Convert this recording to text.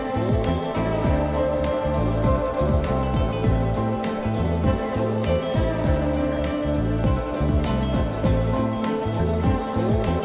(no speech)